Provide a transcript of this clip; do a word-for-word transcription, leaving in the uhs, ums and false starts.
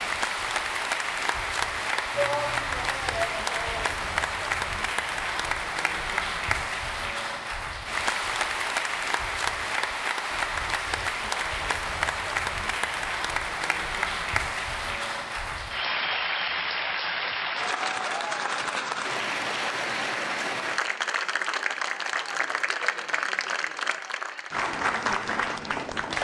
(no speech)